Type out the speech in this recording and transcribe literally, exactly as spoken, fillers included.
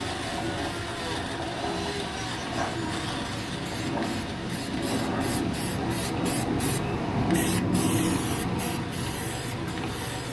(no speech)